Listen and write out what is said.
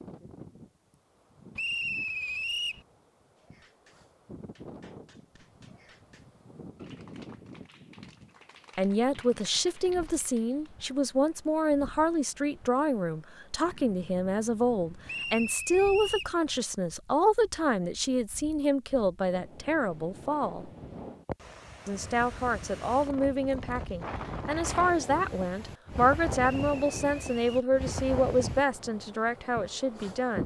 And yet, with a shifting of the scene, she was once more in the Harley Street drawing room, talking to him as of old, and still with a consciousness all the time that she had seen him killed by that terrible fall. And stout hearts at all the moving and packing, and as far as that went, Margaret's admirable sense enabled her to see what was best and to direct how it should be done.